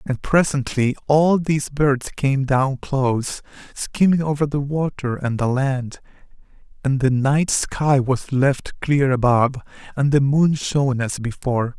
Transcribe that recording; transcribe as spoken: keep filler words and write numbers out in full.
And presently all these birds came down close, skimming over the water and the land. And the night sky was left clear above, and the moon shone as before.